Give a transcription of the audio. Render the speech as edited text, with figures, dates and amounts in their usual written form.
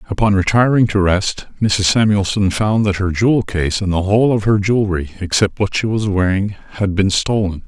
Upon retiring to rest, Mrs. Samuelson found that her jewel case and the whole of her jewelry, except what she was wearing, had been stolen.